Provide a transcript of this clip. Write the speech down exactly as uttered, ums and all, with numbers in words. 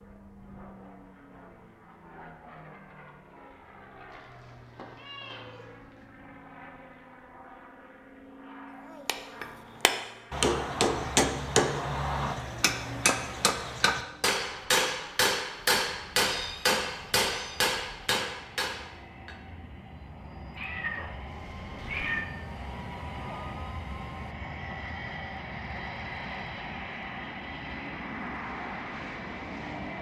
(no speech)